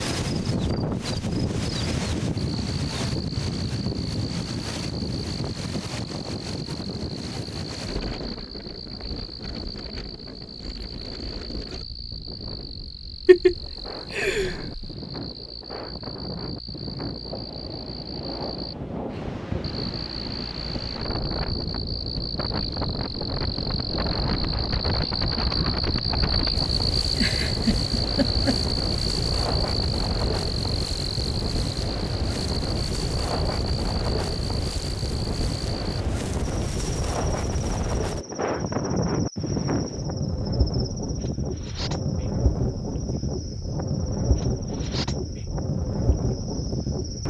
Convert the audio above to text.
(no speech)